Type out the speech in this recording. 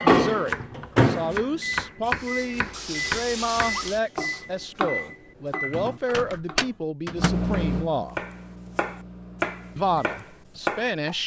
Missouri. Salus populi suprema lex esto. Let the welfare of the people be the supreme law. Nevada. Spanish,